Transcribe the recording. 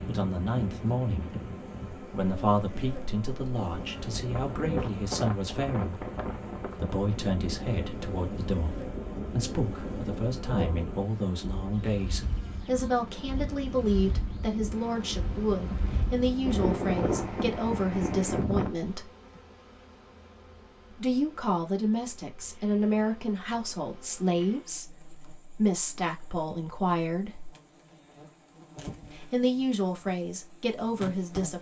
But on the 9th morning, when the father peeked into the lodge to see how bravely his son was faring, the boy turned his head toward the door and spoke for the first time in all those long days. Isabel candidly believed that his lordship would, in the usual phrase, get over his disappointment. "Do you call the domestics in an American household slaves?" Miss Stackpole inquired. In the usual phrase, get over his disappointment.